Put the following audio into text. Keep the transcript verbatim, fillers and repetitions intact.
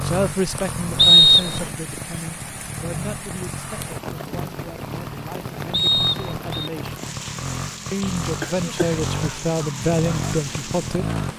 Self-respecting the fine sense of the becoming, but not to be expected from one who had led a life of ambiguity and adulation. Strange adventure which befell the valiant Don Quixote